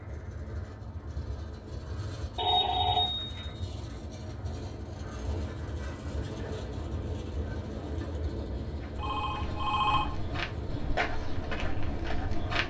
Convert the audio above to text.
(no speech)